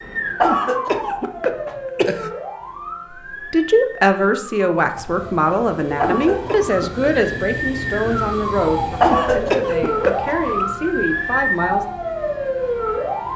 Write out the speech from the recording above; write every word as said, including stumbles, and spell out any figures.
Did you ever see a waxwork model of anatomy? It is as good as breaking stones on the road for five minutes a day or carrying seaweed five miles.